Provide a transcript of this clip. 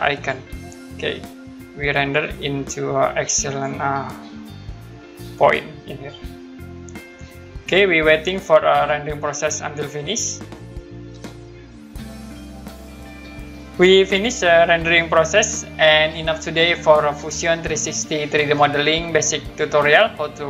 icon. Okay, we render into excellent point in here. Okay, we waiting for a rendering process until finish. We finished the rendering process, and enough today for Fusion 360 3D modeling basic tutorial how to